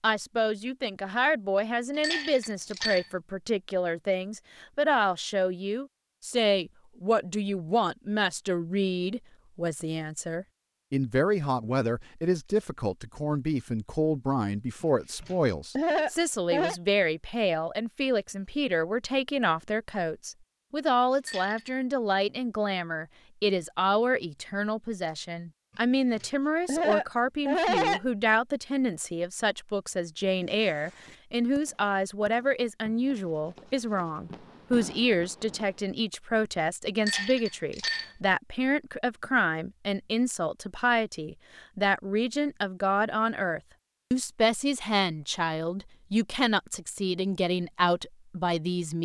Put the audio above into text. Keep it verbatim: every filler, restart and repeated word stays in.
I suppose you think a hired boy hasn't any business to pray for particular things, but I'll show you. Say, what do you want, Master Reed? Was the answer. In very hot weather, it is difficult to corn beef in cold brine before it spoils. Cicely was very pale, and Felix and Peter were taking off their coats. With all its laughter and delight and glamour, it is our eternal possession. I mean the timorous or carping few who doubt the tendency of such books as Jane Eyre, in whose eyes whatever is unusual is wrong, whose ears detect in each protest against bigotry, that parent of crime, an insult to piety, that regent of God on earth. Use Bessie's hand, child. You cannot succeed in getting out by these means.